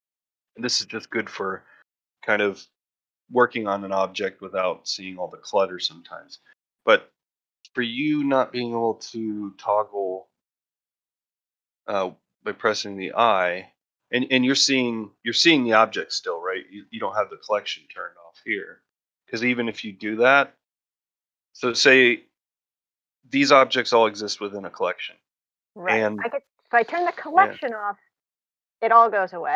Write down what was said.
And this is just good for kind of working on an object without seeing all the clutter sometimes. But for you not being able to toggle by pressing the I, and you're seeing the object still, right? You don't have the collection turned off here, because even if you do that, so say these objects all exist within a collection, right? And so I turn the collection off, it all goes away.